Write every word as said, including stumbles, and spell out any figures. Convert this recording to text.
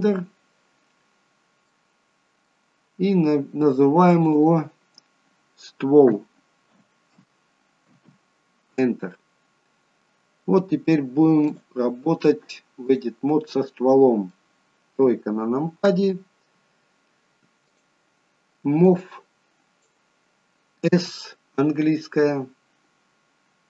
и на, называем его ствол. Enter. Вот теперь будем работать в Edit Mode со стволом. Тройка на нампаде. Move S английская.